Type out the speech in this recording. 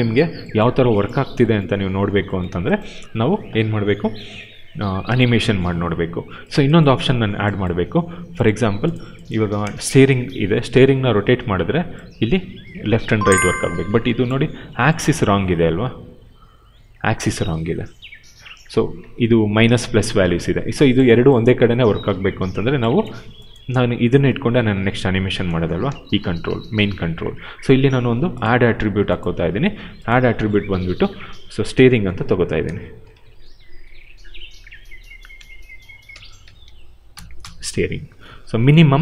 ನಿಮಗೆ ಯಾವ ಥರ ವರ್ಕ್ ಆಗ್ತಿದೆ ಅಂತ ನೀವು ನೋಡಬೇಕು ಅಂತಂದರೆ ನಾವು ಏನು ಮಾಡಬೇಕು, ಅನಿಮೇಷನ್ ಮಾಡಿ ನೋಡಬೇಕು. ಸೊ ಇನ್ನೊಂದು ಆಪ್ಷನ್ ನಾನು ಆ್ಯಡ್ ಮಾಡಬೇಕು. ಫಾರ್ ಎಕ್ಸಾಂಪಲ್ ಇವಾಗ ಸ್ಟೇರಿಂಗ್ ಇದೆ, ಸ್ಟೇರಿಂಗ್ನ ರೊಟೇಟ್ ಮಾಡಿದ್ರೆ ಇಲ್ಲಿ ಲೆಫ್ಟ್ ಆ್ಯಂಡ್ ರೈಟ್ ವರ್ಕ್ ಆಗಬೇಕು. ಬಟ್ ಇದು ನೋಡಿ ಆ್ಯಕ್ಸಿಸ್ ರಾಂಗ್ ಇದೆ ಅಲ್ವಾ, ಆ್ಯಕ್ಸಿಸ್ ರಾಂಗ್ ಇದೆ. ಸೊ ಇದು ಮೈನಸ್ ಪ್ಲಸ್ ವ್ಯಾಲ್ಯೂಸ್ ಇದೆ. ಸೊ ಇದು ಎರಡು ಒಂದೇ ಕಡೆನೇ ವರ್ಕ್ ಆಗಬೇಕು ಅಂತಂದರೆ ನಾನು ಇದನ್ನು ಇಟ್ಕೊಂಡೆ ನಾನು ನೆಕ್ಸ್ಟ್ ಅನಿಮೇಷನ್ ಮಾಡೋದಲ್ವಾ, ಈ ಕಂಟ್ರೋಲ್ ಮೇನ್ ಕಂಟ್ರೋಲ್. ಸೊ ಇಲ್ಲಿ ನಾನು ಒಂದು ಆ್ಯಡ್ ಆಟ್ರಿಬ್ಯೂಟ್ ಹಾಕೋತಾ ಇದ್ದೀನಿ. ಆ್ಯಡ್ ಆಟ್ರಿಬ್ಯೂಟ್ ಬಂದುಬಿಟ್ಟು ಸೊ ಸ್ಟೇರಿಂಗ್ ಅಂತ ತೊಗೋತಾ ಇದ್ದೀನಿ. Steering so minimum